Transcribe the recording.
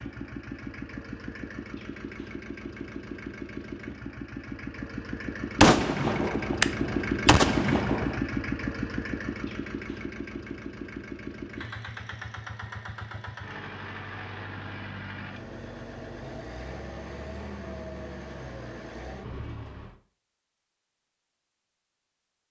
(no speech)